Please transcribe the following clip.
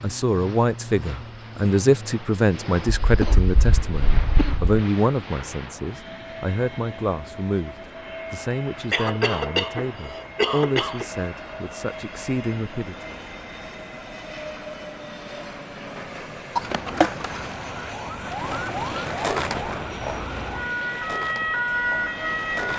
I saw a white figure, and as if to prevent my discrediting the testimony of only one of my senses, I heard my glass removed, the same which is there now on the table. All this was said with such exceeding rapidity.